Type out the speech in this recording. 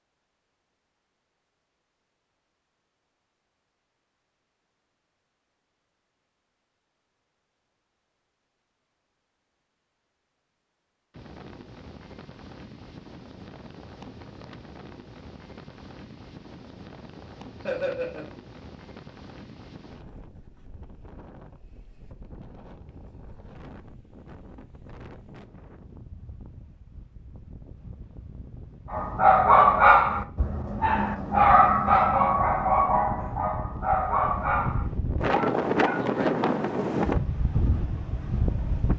All right.